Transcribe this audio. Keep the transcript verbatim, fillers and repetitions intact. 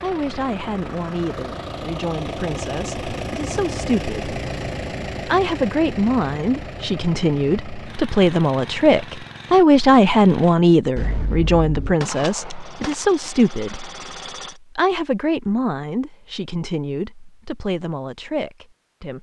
I wish I hadn't won either, rejoined the princess. It is so stupid. I have a great mind, she continued, to play them all a trick. I wish I hadn't won either, rejoined the princess. It is so stupid. I have a great mind, she continued, to play them all a trick. Him.